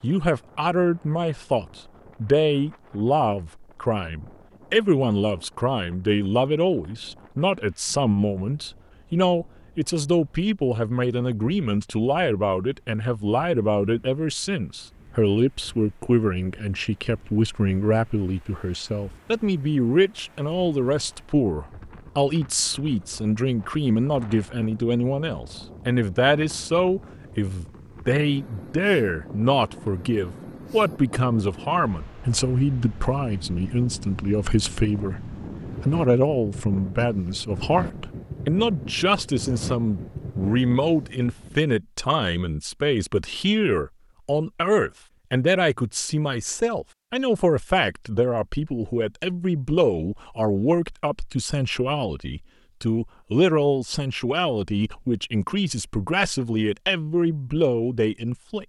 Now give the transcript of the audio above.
You have uttered my thoughts. They love crime. Everyone loves crime. They love it always, not at some moments. You know, it's as though people have made an agreement to lie about it and have lied about it ever since. Her lips were quivering and she kept whispering rapidly to herself. Let me be rich and all the rest poor. I'll eat sweets and drink cream and not give any to anyone else. And if that is so, if they dare not forgive, what becomes of Harmon? And so he deprives me instantly of his favor, and not at all from badness of heart, and not justice in some remote infinite time and space, but here on earth, and that I could see myself. I know for a fact there are people who at every blow are worked up to sensuality, to literal sensuality, which increases progressively at every blow they inflict.